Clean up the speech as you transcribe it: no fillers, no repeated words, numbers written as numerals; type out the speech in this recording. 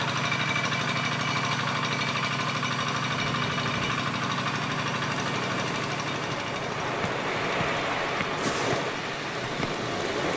(no speech)